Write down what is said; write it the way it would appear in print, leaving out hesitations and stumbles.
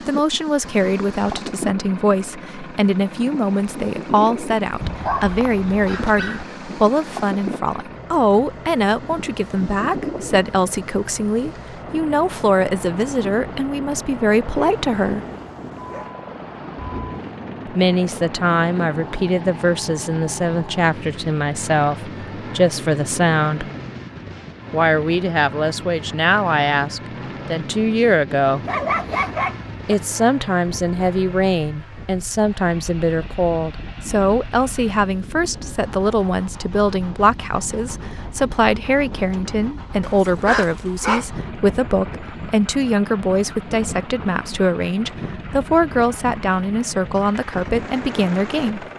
The motion was carried without a dissenting voice, and in a few moments they all set out, a very merry party, full of fun and frolic. "Oh, Enna, won't you give them back?" said Elsie coaxingly. "You know Flora is a visitor, and we must be very polite to her." Many's the time I've repeated the verses in the 7th chapter to myself, just for the sound. "Why are we to have less wage now," I ask, "than 2 years ago?" "It's sometimes in heavy rain, and sometimes in bitter cold." So Elsie, having first set the little ones to building blockhouses, supplied Harry Carrington, an older brother of Lucy's, with a book, and 2 younger boys with dissected maps to arrange. The 4 girls sat down in a circle on the carpet and began their game.